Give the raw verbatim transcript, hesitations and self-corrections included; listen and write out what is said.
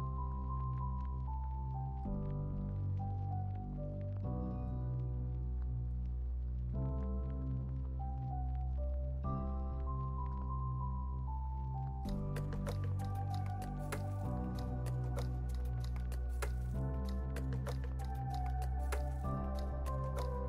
(no speech)